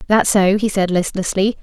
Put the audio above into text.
"That so?" he said listlessly.